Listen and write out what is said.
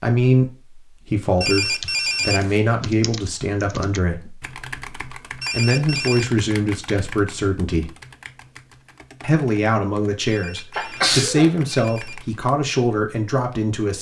I mean, he faltered, that I may not be able to stand up under it. And then his voice resumed its desperate certainty. Heavily out among the chairs. To save himself, he caught a shoulder and dropped into a